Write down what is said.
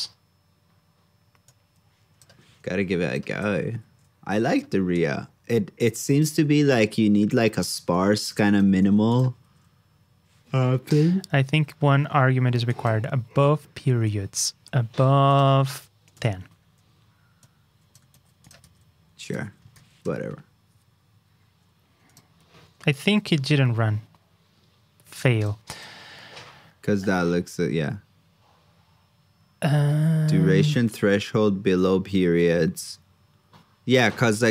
Gotta give it a go. I like the Rhea. It seems to be like you need like a sparse kind of minimal thing. I think one argument is required above periods, above 10. Sure, whatever. I think it didn't run. Fail. Because that looks, yeah. Duration threshold below periods. Yeah, because like